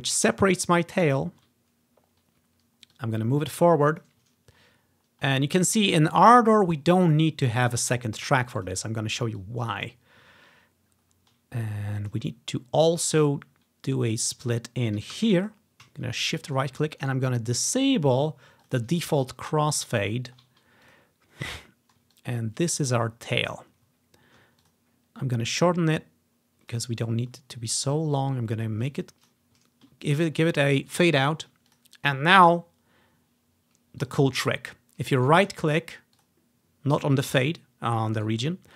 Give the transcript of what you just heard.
which separates my tail. I'm going to move it forward. And you can see in Ardor, we don't need to have a second track for this. I'm going to show you why. And we need to also do a split in here. I'm going to shift right click and I'm going to disable the default crossfade. And this is our tail. I'm going to shorten it because we don't need it to be so long. I'm going to make it, give it a fade out. And now the cool trick. If you right click, not on the fade, on the region,